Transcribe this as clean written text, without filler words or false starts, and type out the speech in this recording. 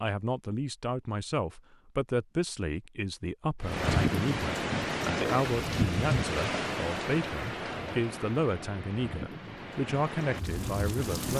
I have not the least doubt myself but that this lake is the upper Tanganyika, and the Albert E. Nyanza of Baker is the lower Tanganyika, which are connected by a river